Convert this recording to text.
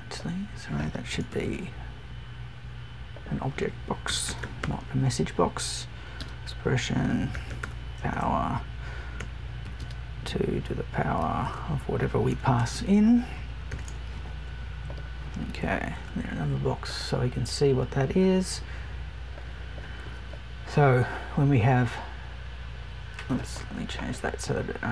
Actually, sorry, that should be an object box, not a message box. Expression power 2 to the power of whatever we pass in. Okay, there's another box so we can see what that is. So when we have, let me change that so that